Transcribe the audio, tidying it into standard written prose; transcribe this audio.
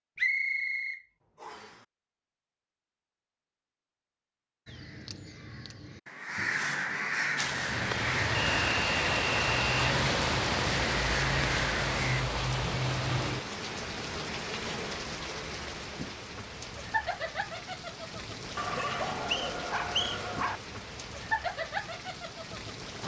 (no speech)